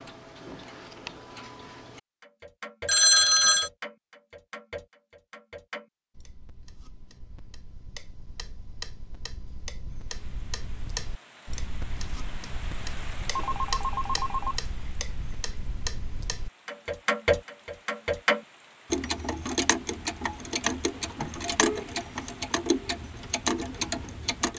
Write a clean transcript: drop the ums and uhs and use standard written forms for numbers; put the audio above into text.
(no speech)